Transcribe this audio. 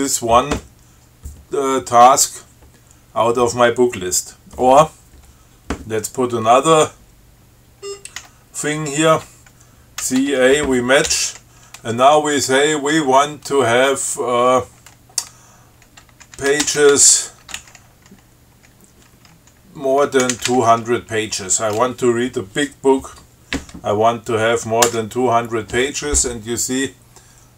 this one task out of my book list. Or let's put another thing here. CA we match, and now we say we want to have pages more than 200 pages. I want to read a big book. I want to have more than 200 pages, and you see